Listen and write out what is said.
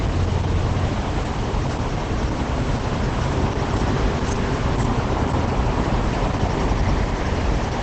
(no speech)